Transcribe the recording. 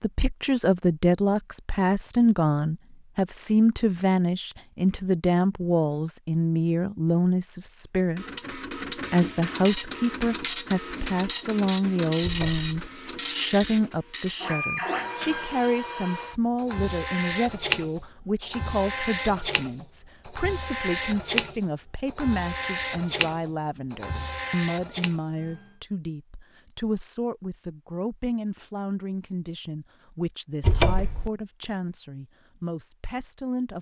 The pictures of the deadlocks past and gone have seemed to vanish into the damp walls in mere lowness of spirit, as the housekeeper has passed along the old rooms, shutting up the shutters. She carries some small litter in a reticule which she calls her documents, principally consisting of paper matches and dry lavender, mud and mire too deep to assort with the groping and floundering condition which this High Court of Chancery, most pestilent of